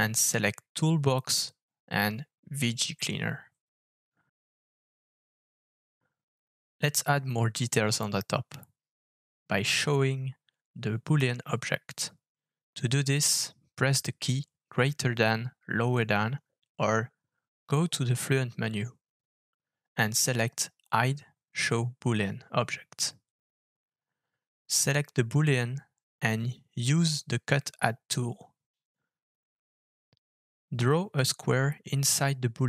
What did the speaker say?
and select Toolbox and VG Cleaner. Let's add more details on the top by showing the Boolean object. To do this, press the key greater than, lower than, or go to the Fluent menu and select Hide Show Boolean Object. Select the Boolean and use the Cut Add tool. Draw a square inside the Boolean